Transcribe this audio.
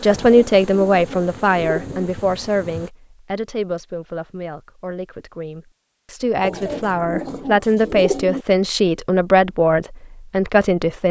Just when you take them away from the fire and before serving, add a tablespoonful of milk or liquid cream. Mix 2 eggs with flour, flatten the paste to a thin sheet on a breadboard, and cut into thin